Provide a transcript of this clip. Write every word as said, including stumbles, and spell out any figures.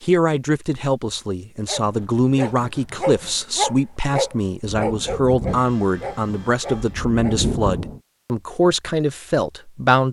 Here I drifted helplessly and saw the gloomy, rocky cliffs sweep past me as I was hurled onward on the breast of the tremendous flood. Of course, kind of felt bound